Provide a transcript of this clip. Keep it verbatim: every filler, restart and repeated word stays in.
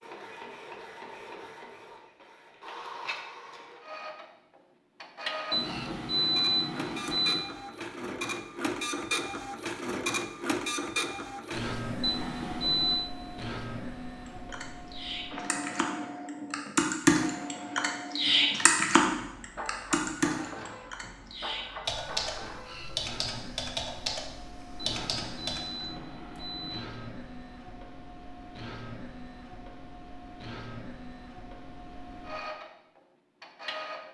(no speech)